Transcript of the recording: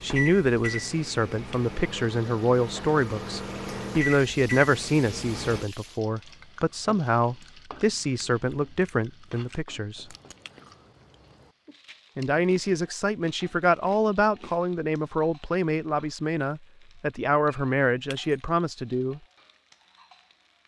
She knew that it was a sea serpent from the pictures in her royal storybooks, even though she had never seen a sea serpent before. But somehow, this sea serpent looked different than the pictures. In Dionysia's excitement, she forgot all about calling the name of her old playmate, Labismena, at the hour of her marriage, as she had promised to do.